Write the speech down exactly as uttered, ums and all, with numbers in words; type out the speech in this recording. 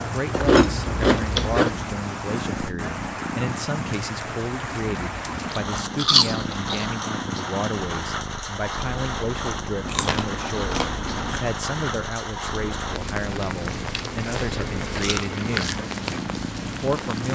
Great lakes gathering waters during the glacial period, and in some cases wholly created by the scooping out and damming up of the waterways and by piling glacial drift around their shores, have had some of their outlets raised to a higher level, and others have been created anew. Or for